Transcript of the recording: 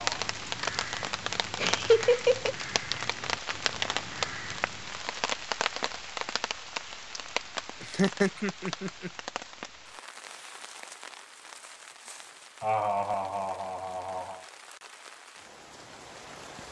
(no speech)